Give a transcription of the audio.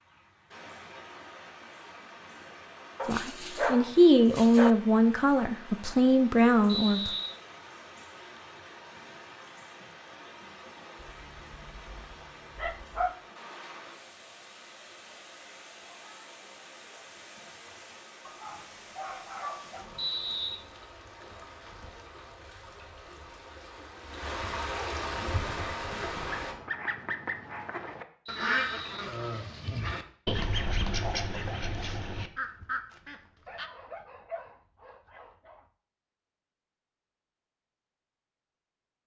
And he only of one color, a plain brown or